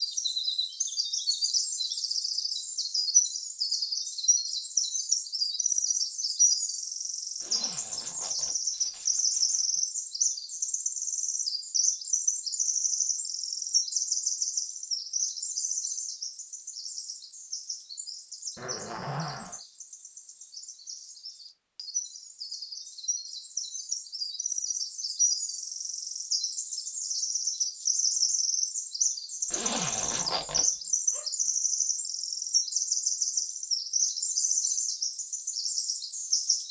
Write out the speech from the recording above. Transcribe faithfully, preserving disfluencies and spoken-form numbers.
(no speech)